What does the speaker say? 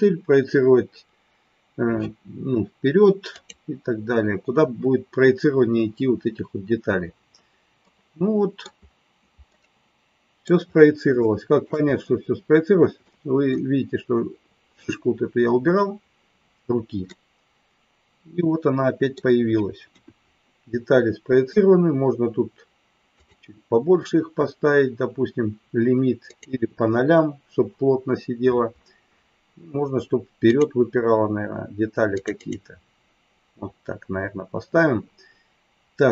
штырь проецировать вперед и так далее, куда будет проецирование идти вот этих вот деталей. Ну вот, все спроецировалось. Как понять, что все спроецировалось? Вы видите, что шишку вот эту я убирал с руки. И вот она опять появилась. Детали спроецированы. Можно тут чуть побольше их поставить. Допустим, лимит или по нолям, чтобы плотно сидело. Можно, чтобы вперед выпирало, наверное, детали какие-то. Вот так, наверное, поставим.